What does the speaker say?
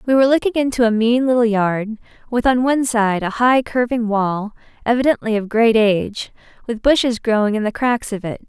We were looking into a mean little yard, with on one side a high curving wall, evidently of great age, with bushes growing in the cracks of it.